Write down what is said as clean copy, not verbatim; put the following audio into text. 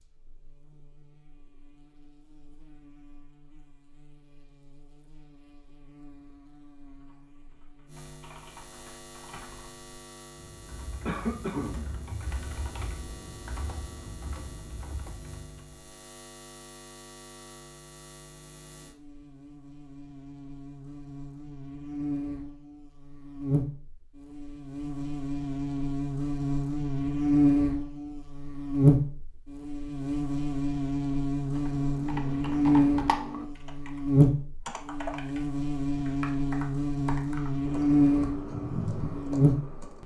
(no speech)